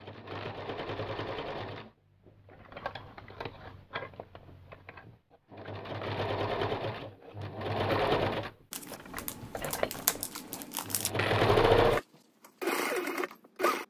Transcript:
(no speech)